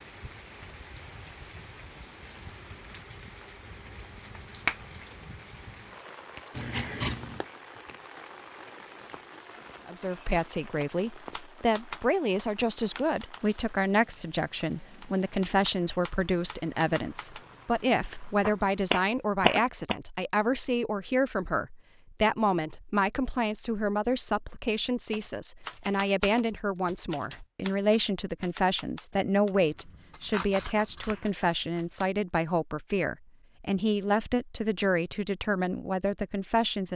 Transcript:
Observed Patsy gravely, that Brayley's are just as good. We took our next suggestion when the confessions were produced in evidence. But if, whether by design or by accident, I ever see or hear from her, that moment, my compliance to her mother's supplication ceases, and I abandon her once more. In relation to the confessions, that no weight should be attached to a confession incited by hope or fear, and he left it to the jury to determine whether the confessions